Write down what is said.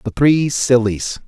The 3 Sillies.